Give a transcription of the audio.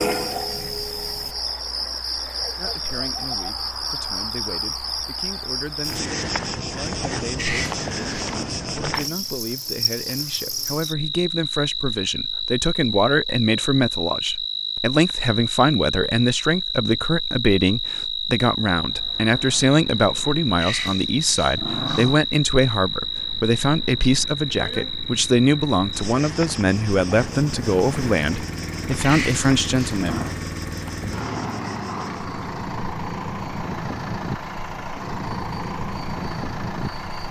Not appearing in a week, the time they waited, the king ordered them to sail. Why had they for he did not believe they had any ship. However, he gave them fresh provision. They took in water and made for Methelage. At length, having fine weather and the strength of the current abating, they got round, and after sailing about 40 miles on the east side, they went into a harbor, where they found a piece of a jacket, which they knew belonged to one of those men who had left them to go overland. They found a French gentleman,